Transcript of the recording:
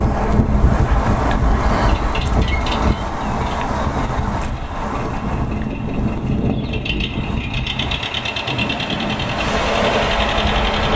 (no speech)